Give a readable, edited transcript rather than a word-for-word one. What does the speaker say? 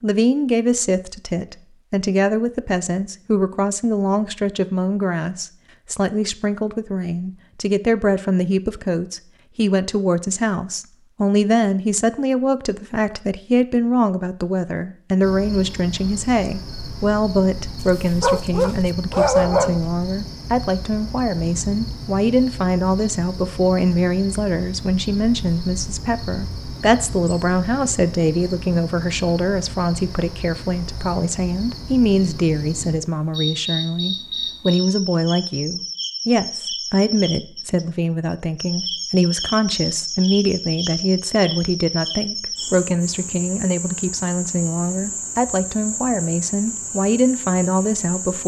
Levine gave his scythe to Tit, and together with the peasants, who were crossing the long stretch of mown grass, slightly sprinkled with rain, to get their bread from the heap of coats, he went towards his house. Only then he suddenly awoke to the fact that he had been wrong about the weather, and the rain was drenching his hay. "Well, but," broke in Mr. King, unable to keep silence any longer, "I'd like to inquire, Mason, why you didn't find all this out before in Marian's letters when she mentioned Mrs. Pepper." "That's the little brown house," said Davy, looking over her shoulder as Phronsie put it carefully into Polly's hand. "He means dearie," said his mamma reassuringly, "when he was a boy like you." "Yes, I admit it," said Levine without thinking, and he was conscious immediately that he had said what he did not think. Broke in Mr. King, unable to keep silence any longer. "I'd like to inquire, Mason, why you didn't find all this out before